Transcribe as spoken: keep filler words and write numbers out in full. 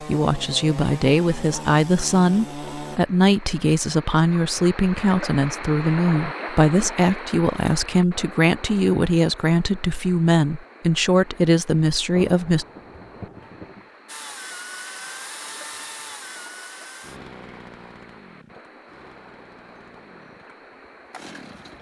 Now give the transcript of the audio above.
He watches you by day with his eye the sun. At night he gazes upon your sleeping countenance through the moon. By this act you will ask him to grant to you what he has granted to few men. In short, it is the mystery of mystery.